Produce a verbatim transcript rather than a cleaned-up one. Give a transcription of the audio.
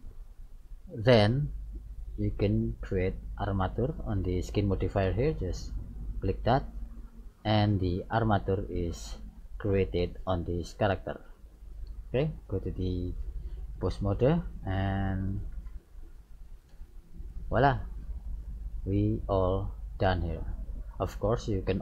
Then you can create armature on the skin modifier here. Just click that, and the armature is created on this character. Okay, go to the post mode, and voila, we all done here. Of course, you can